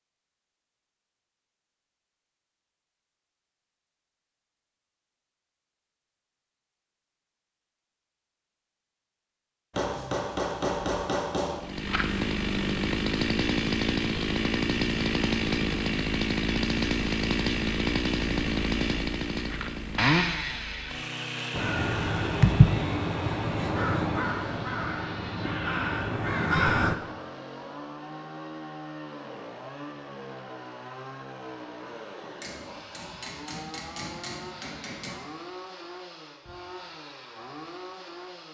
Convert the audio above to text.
(no speech)